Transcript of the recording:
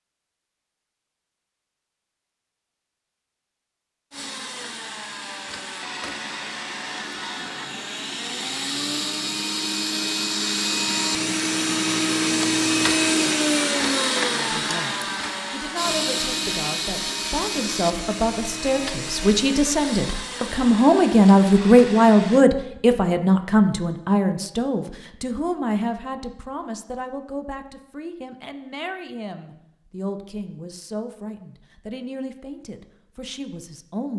Found himself above a staircase, which he descended. I've come home again out of the great wild wood, if I had not come to an iron stove, to whom I have had to promise that I will go back to free him and marry him. The old king was so frightened that he nearly fainted, for she was his only